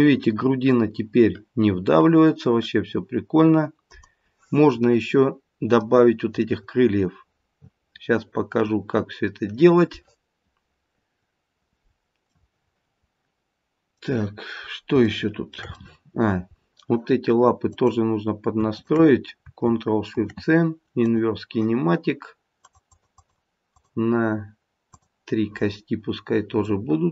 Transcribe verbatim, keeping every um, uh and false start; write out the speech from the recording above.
Видите, грудина теперь не вдавливается. Вообще все прикольно. Можно еще добавить вот этих крыльев. Сейчас покажу, как все это делать. Так, что еще тут? А, вот эти лапы тоже нужно поднастроить. контрол-шифт-C, Inverse Kinematic. На три кости пускай тоже будут.